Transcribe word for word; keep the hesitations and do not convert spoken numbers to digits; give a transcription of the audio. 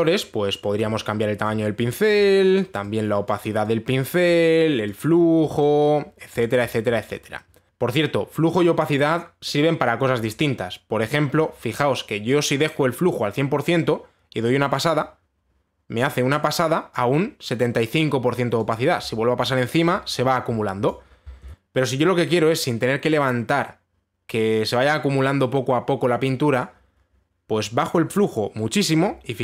Pues podríamos cambiar el tamaño del pincel, también la opacidad del pincel, el flujo, etcétera, etcétera, etcétera. Por cierto, flujo y opacidad sirven para cosas distintas. Por ejemplo, fijaos que yo si dejo el flujo al cien por ciento y doy una pasada, me hace una pasada a un setenta y cinco por ciento de opacidad. Si vuelvo a pasar encima, se va acumulando. Pero si yo lo que quiero es, sin tener que levantar, que se vaya acumulando poco a poco la pintura, pues bajo el flujo muchísimo y